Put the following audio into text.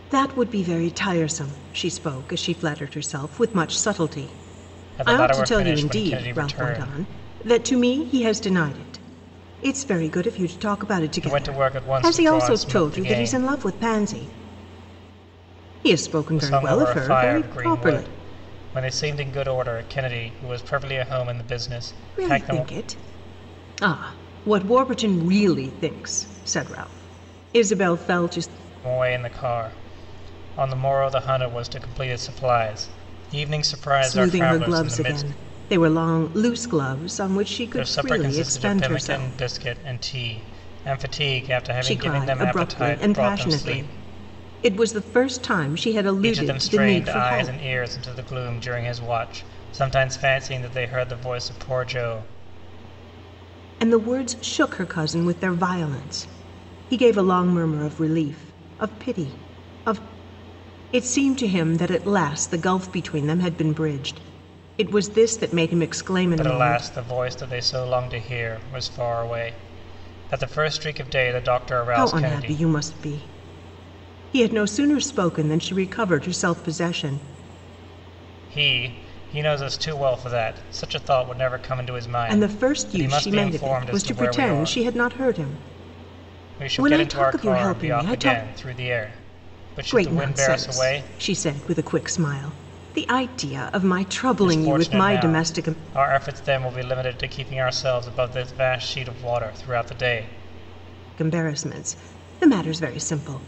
That would be very tiresome, she spoke as she flattered herself with much subtlety. I ought to tell you indeed, Ralph went on, that to me he has denied it. It's very good of you to talk about it together. He went to work at once. Has he also told you that he's in love with Pansy? He has spoken very well of her, very properly. When they seemed in good order, Kennedy, who was perfectly at home in the business, really think it? Ah, what Warburton really thinks, said Ralph. Isabel fell to away in the car. On the morrow, the hunter was to complete his supplies. The evening surprised our travelers her gloves in the midst. Again. They were long, loose gloves on which she could freely expend herself. Pemmican, biscuit, and tea, and fatigue after having given them appetite and brought them sleep. It was the first time she had alluded to the need for help. Each of them strained eyes and ears into the gloom during his watch, sometimes fancying that they heard the voice of poor Joe. And the words shook her cousin with their violence. He gave a long murmur of relief, of pity, of... It seemed to him that at last the gulf between them had been bridged. It was this that made him exclaim in a moment. But alas, the voice that they so longed to hear was far away. At the first streak of day, the doctor aroused Kennedy. How unhappy you must be. He had no sooner spoken than she recovered her self-possession. He knows us too well for that. Such a thought would never come into his mind. And the first use she made of it was to pretend she had not heard him. We shall get into our car and be off again through the air. But should the wind bear us away? She said with a quick smile. The idea of my troubling you with my domestic... Our efforts then will be limited to keeping ourselves above this vast sheet of water throughout the day. Embarrassments. The matter's very simple.